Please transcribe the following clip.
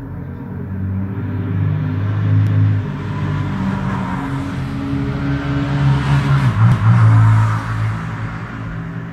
(no speech)